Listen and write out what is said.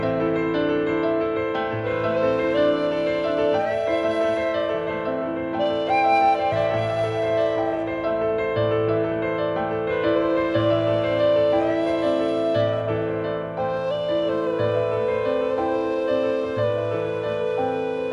(no speech)